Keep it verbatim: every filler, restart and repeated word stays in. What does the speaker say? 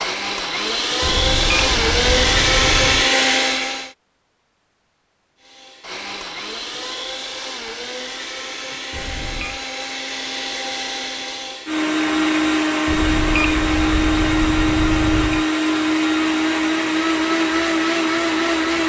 (no speech)